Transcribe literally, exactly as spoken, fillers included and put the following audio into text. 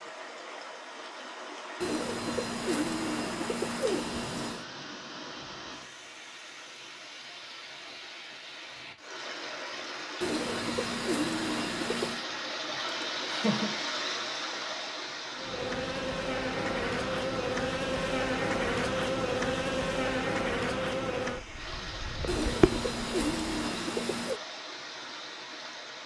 (no speech)